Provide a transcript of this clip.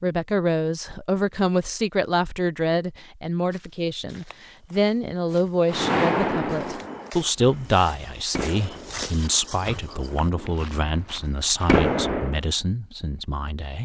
Rebecca rose, overcome with secret laughter, dread, and mortification. Then, in a low voice, she read the couplet. People still die, I say, in spite of the wonderful advance in the science of medicine since my day.